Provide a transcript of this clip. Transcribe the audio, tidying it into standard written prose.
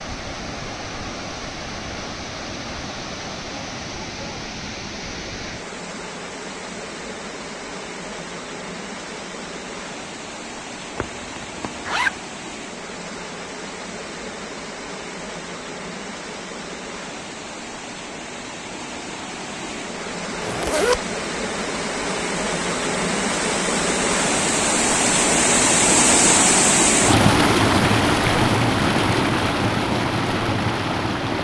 (no speech)